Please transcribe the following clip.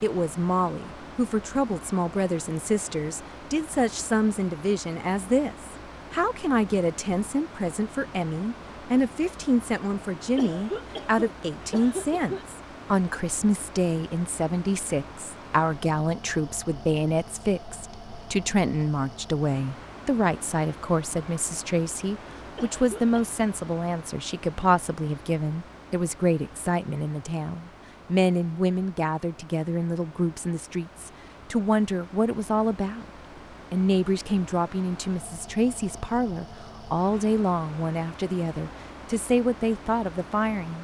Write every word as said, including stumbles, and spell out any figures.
It was Molly, who for troubled small brothers and sisters did such sums in division as this. How can I get a ten cent present for Emmy and a fifteen cent one for Jimmy out of eighteen cents? On Christmas Day in seventy-six, our gallant troops with bayonets fixed to Trenton marched away. The right side, of course, said Missus Tracy, which was the most sensible answer she could possibly have given. There was great excitement in the town. Men and women gathered together in little groups in the streets to wonder what it was all about. And neighbors came dropping into Missus Tracy's parlor all day long, one after the other, to say what they thought of the firing.